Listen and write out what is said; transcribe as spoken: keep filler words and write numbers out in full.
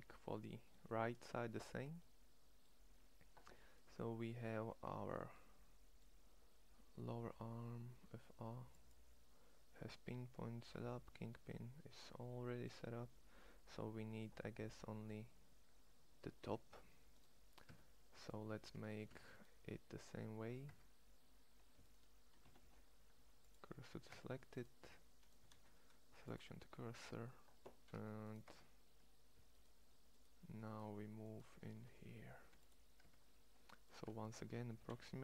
for the right side the same. So we have our lower arm F R has pinpoint set up, kingpin is already set up, so we need, I guess, only the top. So let's make it the same way. Cursor to selected, selection to cursor, and now we move in here. So once again approximate.